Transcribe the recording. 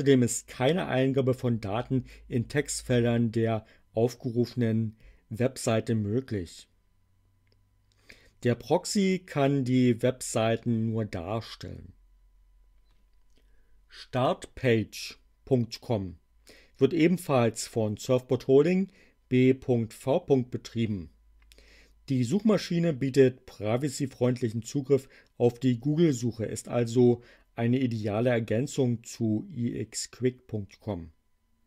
Außerdem ist keine Eingabe von Daten in Textfeldern der aufgerufenen Webseite möglich. Der Proxy kann die Webseiten nur darstellen. Startpage.com wird ebenfalls von Surfbot Holding B.V. betrieben. Die Suchmaschine bietet privacyfreundlichen Zugriff auf die Google-Suche, ist also eine ideale Ergänzung zu ixquick.com.